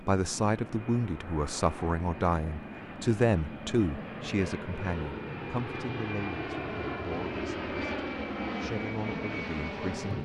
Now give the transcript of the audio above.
by the side of the wounded who are suffering or dying. To them, too, she is a companion, comforting the ladies with her adorable simplicity, shedding on all the increasingly